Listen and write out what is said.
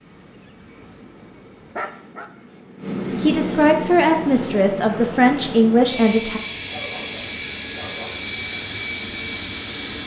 He describes her as mistress of the French, English and Italian.